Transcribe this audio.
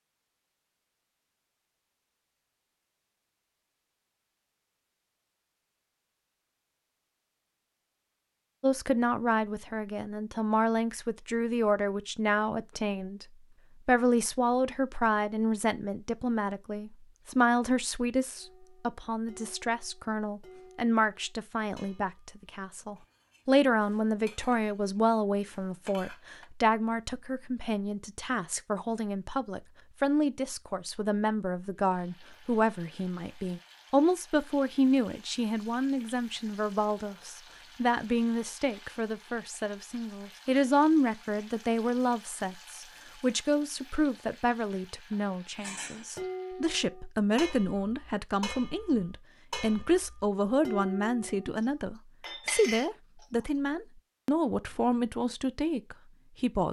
Carlos could not ride with her again until Marlanx withdrew the order which now obtained. Beverly swallowed her pride and resentment diplomatically, smiled her sweetest upon the distressed colonel, and marched defiantly back to the castle. Later on, when the Victoria was well away from the fort, Dagmar took her companion to task for holding in public friendly discourse with a member of the guard, whoever he might be. Almost before he knew it, she had won an exemption for Baldos, that being the stake for the first set of singles. It is on record that they were love sets, which goes to prove that Beverly took no chances. The ship, American-owned, had come from England, and Chris overheard one man say to another, "See there, the thin man? Know what form it was to take." He paused.